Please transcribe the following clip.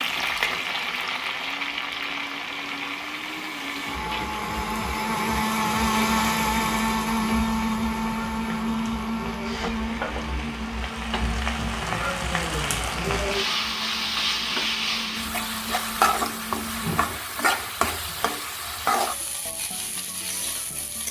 (no speech)